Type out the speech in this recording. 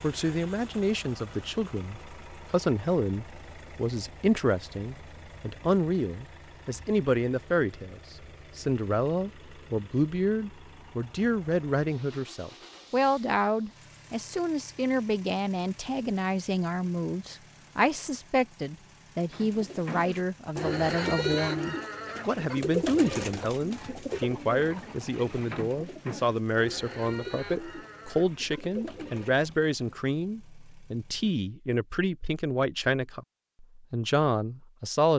For to the imaginations of the children, Cousin Helen was as interesting and unreal as anybody in the fairy tales, Cinderella, or Bluebeard, or dear Red Riding Hood herself. Well, Dowd, as soon as Skinner began antagonizing our moods, I suspected that he was the writer of the letter of warning. What have you been doing to them, Helen? He inquired as he opened the door and saw the merry circle on the carpet. Cold chicken, and raspberries and cream, and tea in a pretty pink and white china cup. And John, a solid